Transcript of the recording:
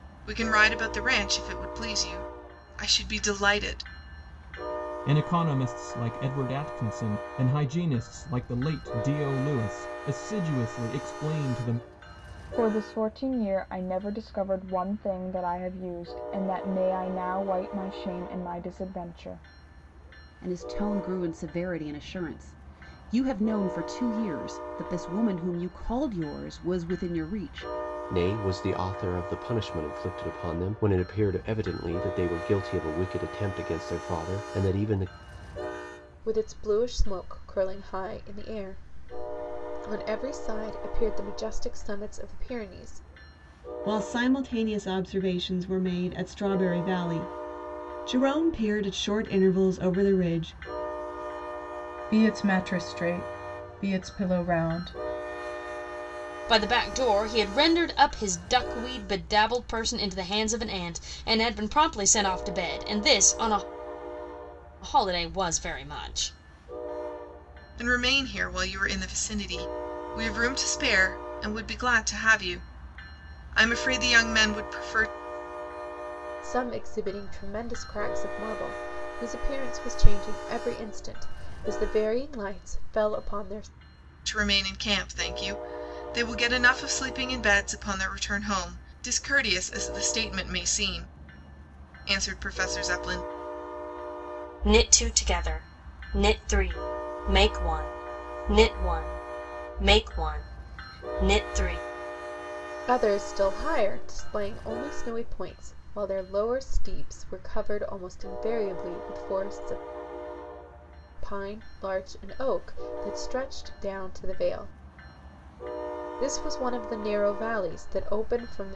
We can ride about the ranch if it would please you. I should be delighted. And economists like Edward Atkinson and hygienists like the late D.O. Lewis assiduously explained to them. For this 14 year I never discovered one thing that I have used, and that may I now wipe my shame and my disadventure. And his tone grew in severity and assurance. You have known for 2 years that this woman whom you called yours was within your reach. Nay, was the author of the punishment inflicted upon them, when it appeared evidently that they were guilty of a wicked attempt against their father, and that even the... With its bluish smoke curling high in the air, on every side appeared the majestic summits of the Pyrenees, while simultaneous observations were made at Strawberry Valley. Jerome peered at short intervals over the ridge. Be its mattress straight, be its pillow round. By the back door he had rendered up his duckweed bedabbled person into the hands of an ant, and had been promptly sent off to bed, and this, on a holiday, was very much. And remain here while you are in the vicinity. We have room to spare, and would be glad to have you. I am afraid the young men would prefer... Some exhibiting tremendous cracks of marble, whose appearance was changing every instant, as the varying lights fell upon their... To remain in camp, thank you. They will get enough of sleeping in beds upon their return home, discourteous as the statement may seem, answered Professor Zeppelin. Knit 2 together, knit 3, make 1, knit 1, make 1, knit 3. Others still higher, displaying only snowy points, while their lower steeps were covered almost invariably with forests of pine, larch, and oak that stretched down to the vale. This was one of the narrow valleys that opened from